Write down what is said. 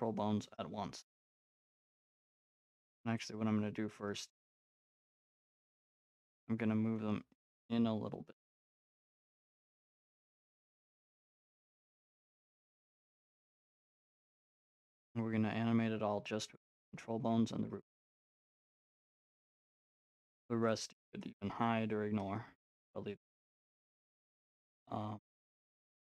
temporal bones at once. And actually, what I'm going to do first, I'm going to move them in a little bit. And we're going to animate it all just with control bones and the root. The rest you could even hide or ignore. I'll leave.